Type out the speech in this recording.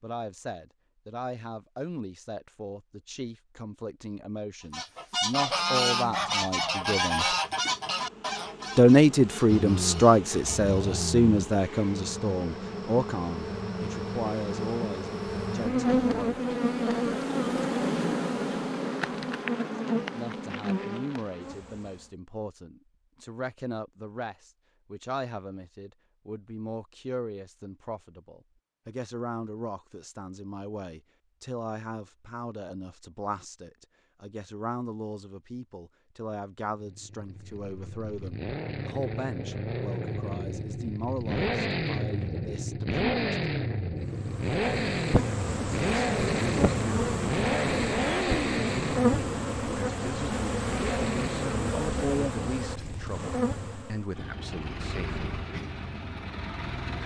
but I have said that I have only set forth the chief conflicting emotions. Not all that might be given. Donated freedom strikes its sails as soon as there comes a storm or calm, which requires always gentle enough to have enumerated the most important. To reckon up the rest, which I have omitted, would be more curious than profitable. I get around a rock that stands in my way, till I have powder enough to blast it. I get around the laws of a people, till I have gathered strength to overthrow them. The whole bench, Welker cries, is demoralized by this debate. Or the least trouble, and with absolute safety.